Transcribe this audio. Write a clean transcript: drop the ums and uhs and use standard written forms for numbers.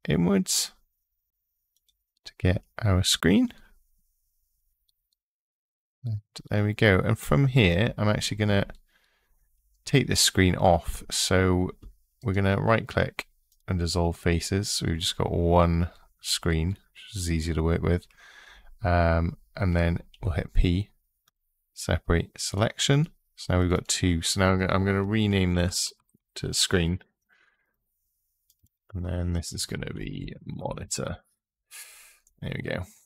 inwards to get our screen. There we go. And from here, I'm actually going to take this screen off. So we're going to right click and dissolve faces. So we've just got one screen, which is easier to work with. And then we'll hit P, separate selection. So now we've got two. So now I'm going to rename this to screen. And then this is going to be monitor. There we go.